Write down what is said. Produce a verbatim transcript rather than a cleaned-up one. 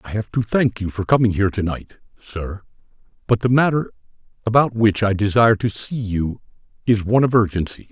I have to thank you for coming here tonight, sir, but the matter about which I desire to see you is one of urgency.